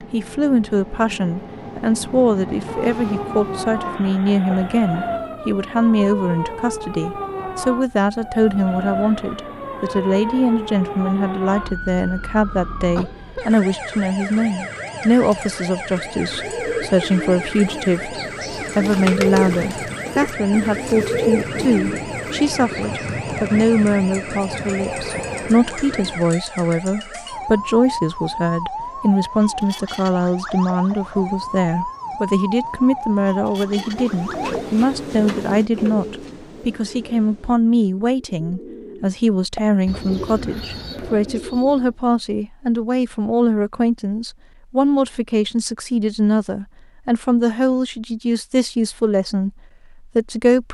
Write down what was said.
He flew into a passion, and swore that if ever he caught sight of me near him again, he would hand me over into custody. So with that I told him what I wanted, that a lady and a gentleman had alighted there in a cab that day, and I wished to know his name. No officers of justice, searching for a fugitive, ever made it louder. Catherine had fortitude too. She suffered, but no murmur passed her lips. Not Peter's voice, however, but Joyce's was heard, in response to Mr. Carlyle's demand of who was there. Whether he did commit the murder or whether he didn't, he must know that I did not, because he came upon me waiting, as he was tearing from the cottage. Separated from all her party, and away from all her acquaintance, one mortification succeeded another, and from the whole she deduced this useful lesson, that to go